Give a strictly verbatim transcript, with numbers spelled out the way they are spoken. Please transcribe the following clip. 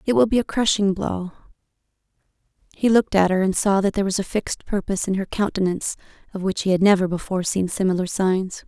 It will be a crushing blow." He looked at her and saw that there was a fixed purpose in her countenance, of which he had never before seen similar signs.